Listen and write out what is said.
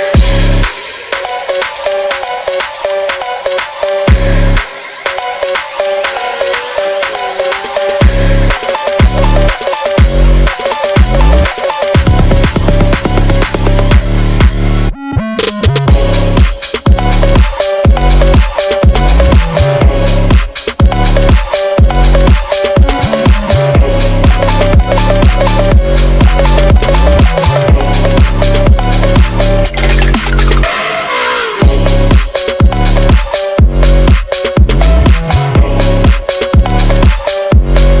(no speech)